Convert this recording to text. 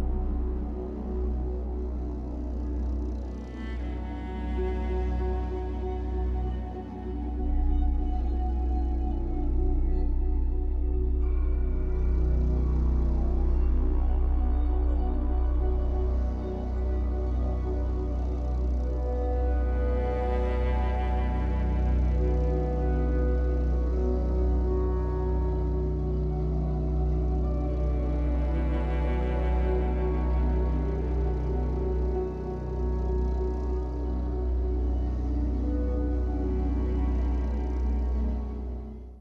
(no speech)